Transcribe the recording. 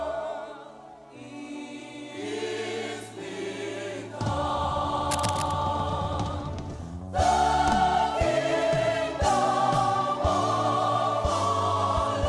(no speech)